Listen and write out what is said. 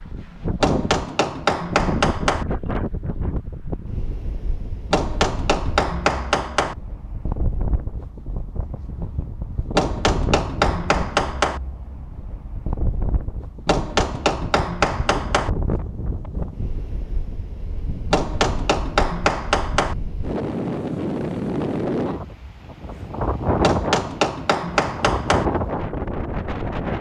(no speech)